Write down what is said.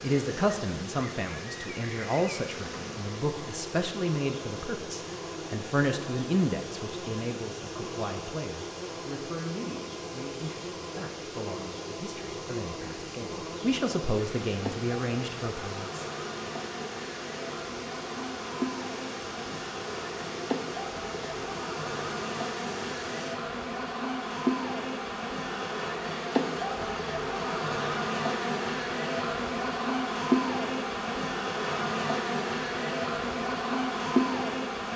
It is the custom in some families to enter all such records in a book especially made for the purpose, and furnished with an index which enables the kukwai player to refer immediately to any interesting fact belonging to the history of any past game. We shall suppose the game to be arranged for opponents.